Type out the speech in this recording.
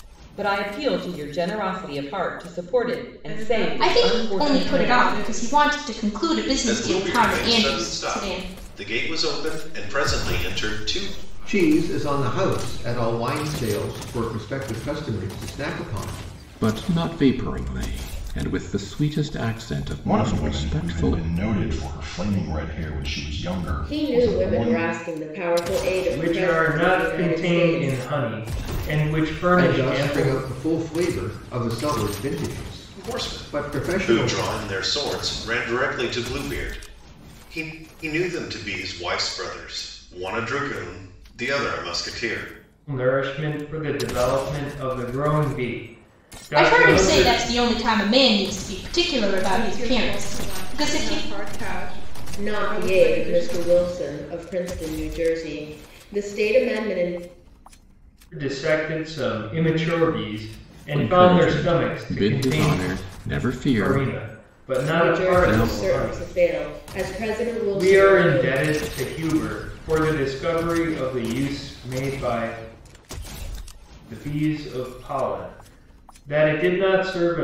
But I appeal to your generosity of heart to support it and save this unfortunate man. I think only put it off because he wanted to conclude a business deal with Carter Andrews today. The gate was opened, and presently entered 2. Cheese is on the house at all wine sales for prospective customers to snack upon. But not vaporingly, and with the sweetest accent of most respectful. One of the women who had been noted for her flaming red hair when she was younger. He knew women were asking the powerful aid of which are not contained in honey, and which furnish bring out the full flavor of the cellar's vintages. Horsemen, but professionals, who drawing their swords, ran directly to Bluebeard. He knew them to be his wife's brothers, one a dragoon, the other a musketeer. Nourishment for the development of the growing bee. I've heard him say that's the only time a man needs to be particular about his appearance. Because if he... Not the aid of Mr. Wilson of Princeton, New Jersey. The state amendment in... Dissected some immature bees and found their stomachs to contain never fear. Farina, but not a particle of honey. As President Wilson, we are indebted to Huber for the discovery of the use made by the bees of pollen, that it did not serve